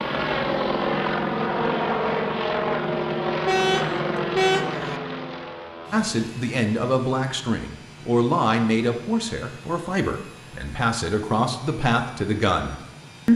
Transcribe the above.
Fasten the end of a black string or line made of horsehair or fiber and pass it across the path to the gun.